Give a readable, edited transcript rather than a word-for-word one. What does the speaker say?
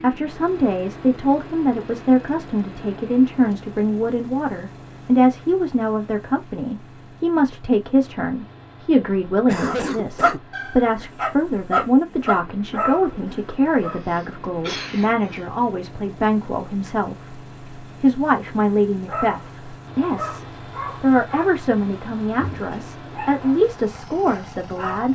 After some days they told him that it was their custom to take it in turns to bring wood and water, and as he was now of their company, he must take his turn. He agreed willingly to this, but asked further that one of the Draken should go with him to carry the bag of gold. The manager always played Banquo himself. His wife, my Lady Macbeth. "Yes, there are ever so many coming after us, at least a score," said the lad.